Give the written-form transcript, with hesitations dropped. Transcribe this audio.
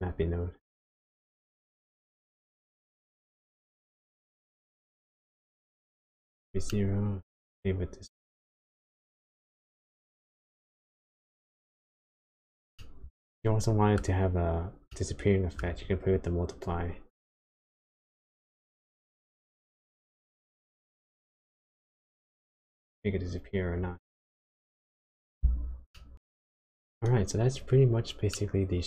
Mappy node. V0, save it. You also wanted to have a disappearing effect. You can play with the multiply. Make it disappear or not. Alright, so that's pretty much basically the